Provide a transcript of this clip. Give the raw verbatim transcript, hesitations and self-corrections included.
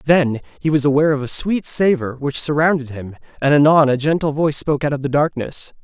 Then he was aware of a sweet savor which surrounded him, and anon a gentle voice spoke out of the darkness.